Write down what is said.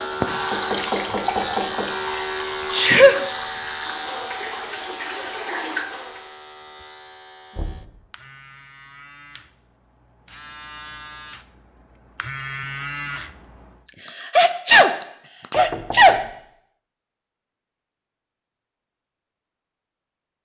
(no speech)